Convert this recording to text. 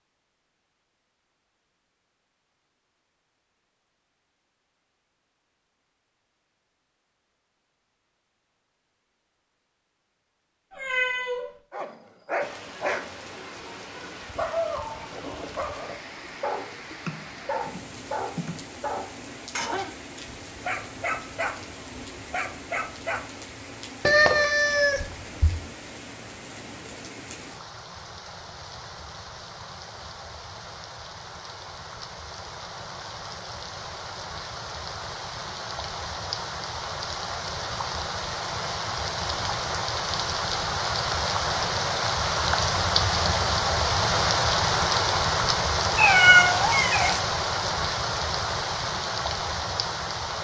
(no speech)